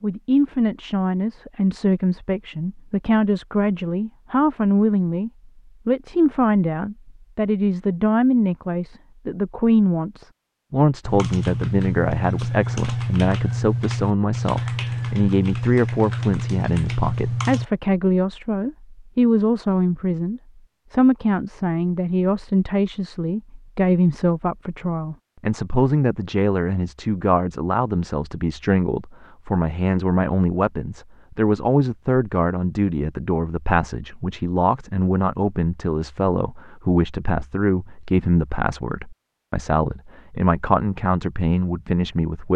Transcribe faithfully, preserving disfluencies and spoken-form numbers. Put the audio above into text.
With infinite shyness and circumspection, the Countess gradually, half unwillingly, lets him find out that it is the diamond necklace that the Queen wants. Lawrence told me that the vinegar I had was excellent, and that I could soak the stone myself, and he gave me three or four flints he had in his pocket. As for Cagliostro, he was also imprisoned, some accounts saying that he ostentatiously gave himself up for trial. And supposing that the jailer and his two guards allowed themselves to be strangled, for my hands were my only weapons, there was always a third guard on duty at the door of the passage, which he locked and would not open till his fellow, who wished to pass through, gave him the password. My salad, and my cotton counterpane would finish me with